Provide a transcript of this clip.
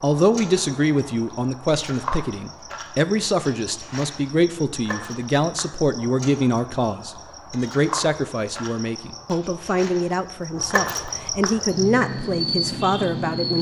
Although we disagree with you on the question of picketing, every suffragist must be grateful to you for the gallant support you are giving our cause and the great sacrifice you are making. Hope of finding it out for himself, and he could not plague his father about it when